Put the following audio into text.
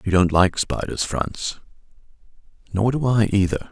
You don't like spiders, Franz. Nor do I either.